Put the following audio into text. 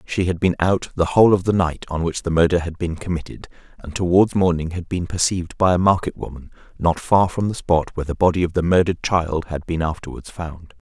She had been out the whole of the night on which the murder had been committed, and towards morning had been perceived by a market woman not far from the spot where the body of the murdered child had been afterwards found.